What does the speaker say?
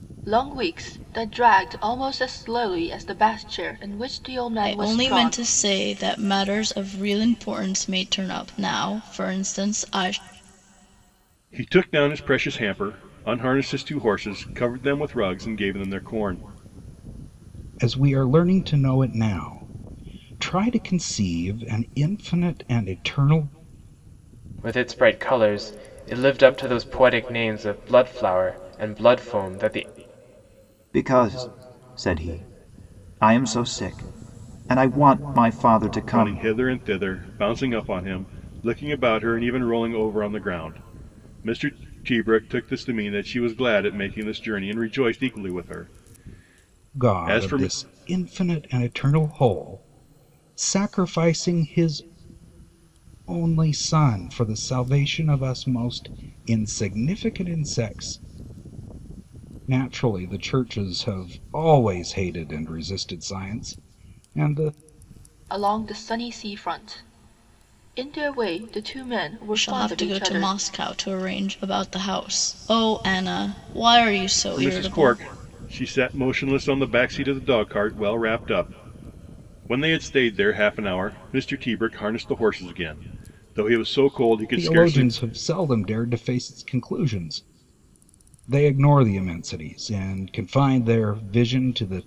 Long weeks that dragged almost as slowly as the bath chair in which the old man was I only meant to say that matters of real importance may turn up. Now, for instance, He took down his precious hamper, unharnessed his 2 horses, covered them with rugs, and gave them their corn. As we are learning to know it now, try to conceive an infinite and eternal... With its bright colors, it lived up to those poetic names of Bloodflower and Bloodfoam that the... Because, said he, I am so sick, and I want my father to come. Running hither and thither, bouncing up on him, looking about her, and even rolling over on the ground. Mr. Teabrook took this to mean that she was glad at making this journey and rejoiced equally with her. God of this infinite and eternal whole, sacrificing his only Son for the salvation of us most insignificant insects. Naturally, the churches have always hated and resisted science, and along the sunny seafront. In their way, the 2 men were fond of each other. Shall have to go to Moscow to arrange about the house. Oh, Anna, why are you so irritable? Mrs. Quirk, she sat motionless on the back seat of the dog-cart, well wrapped up. When they had stayed there half an hour, Mr. Teabrook harnessed the horses again. Though he was so cold he could scarcely... Theologians have seldom dared to face its conclusions. They ignore the immensities and confine their vision to the